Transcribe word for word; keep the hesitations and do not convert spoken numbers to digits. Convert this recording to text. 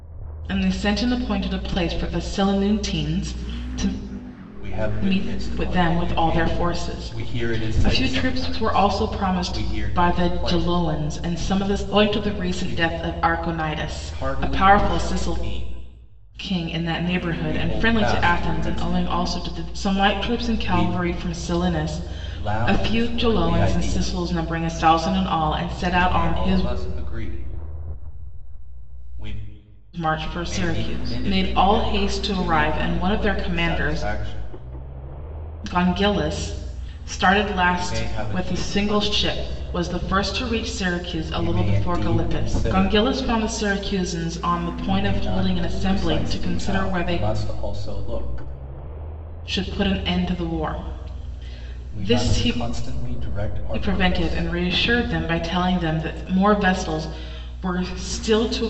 And they sent and appointed a place for the Selinuntines to we have meet with them with all their forces. We hear it is a few troops were also promised by the Geloans, and some of this owing to the recent death of Archonidas, a powerful Sicilian king in that neighborhood, and friendly to Athens, and owing also to the, some light troops and cavalry from Selinus, a few Geloans and Sicils numbering a thousand in all, and set out on his march for Syracuse, made all haste to arrive, and one of their commanders, Gongylus, started last with a single ship, was the first to reach Syracuse a little before Gylippus. Gongylus found the Syracusans on the point of holding an assembly to consider where they should put an end to the war. This he, he prevented and reassured them by telling them that more vessels were still to